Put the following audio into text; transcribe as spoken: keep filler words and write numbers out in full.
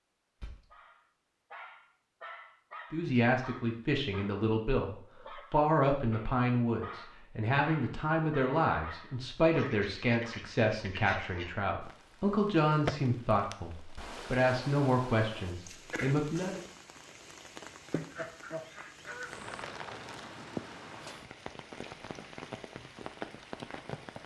enthusiastically fishing in the Little Bill, far up in the pine woods, and having the time of their lives, in spite of their scant success in capturing trout. Uncle John seemed thoughtful, but asked no more questions, and McNutt